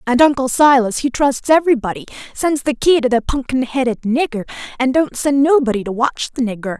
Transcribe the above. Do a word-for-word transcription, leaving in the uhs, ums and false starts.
And Uncle Silas, he trusts everybody, sends the key to the punkin-headed nigger, and don't send nobody to watch the nigger.